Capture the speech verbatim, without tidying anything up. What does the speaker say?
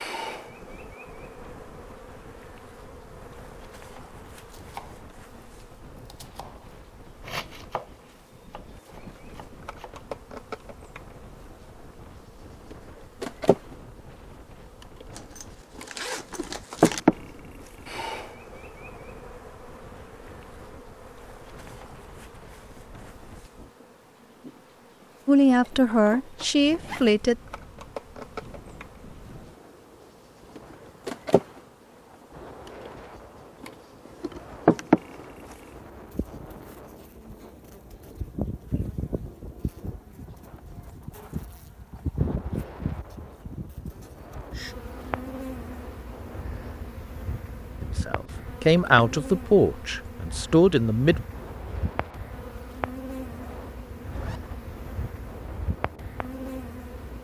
Pulling after her, she flitted. Came out of the porch and stood in the middle.